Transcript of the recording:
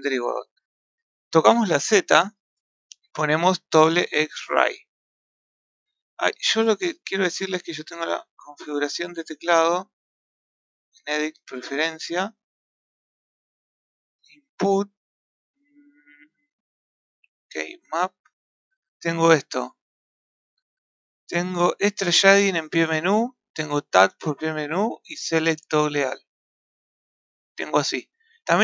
derivado. Tocamos la Z, ponemos doble X-Ray. Yo lo que quiero decirles es que yo tengo la configuración de teclado en Edit, preferencia, Input, ok, Map. Tengo esto. Tengo Extra Shading en pie menú, tengo Tag por pie menú y Select doble Alt. Tengo así.